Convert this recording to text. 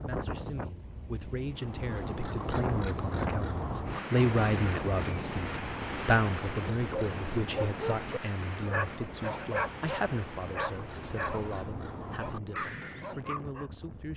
Master Simeon, with rage and terror depicted plainly upon his countenance, lay writhing at Robin's feet, bound with the very cord with which he had sought to end young Fitzooth's life. "I have no father, sir," said poor Robin, half indifferent, forgetting the look so fiercely